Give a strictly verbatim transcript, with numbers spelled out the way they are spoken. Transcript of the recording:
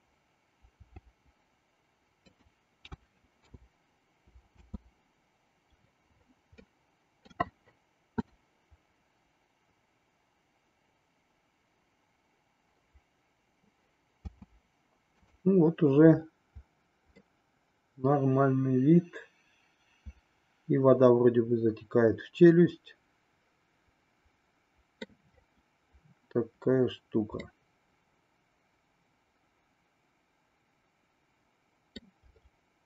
Ну вот уже нормальный вид. И вода вроде бы затекает в челюсть. Такая штука.